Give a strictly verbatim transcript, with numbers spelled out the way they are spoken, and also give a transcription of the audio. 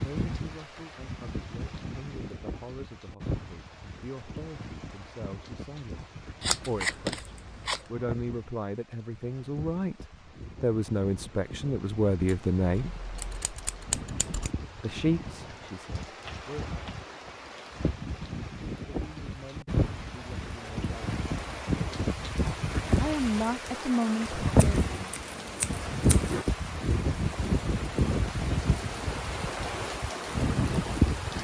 Community Russell and publicly ended that the horrors of the hospital, the authorities themselves were silent. Or if Fred would only reply that everything's all right. There was no inspection that was worthy of the name. The sheets, she said, were I am not at the moment prepared.